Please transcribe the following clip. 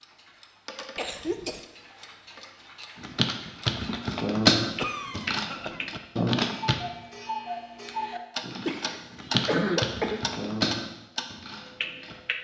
(no speech)